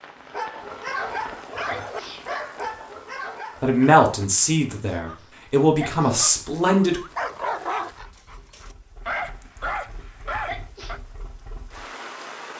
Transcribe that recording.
Let it melt and seethe there. It will become a splendid...